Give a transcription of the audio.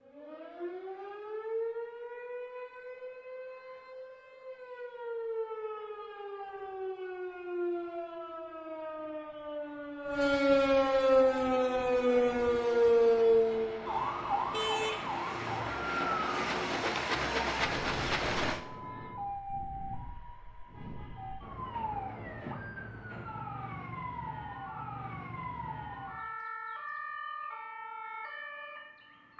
(no speech)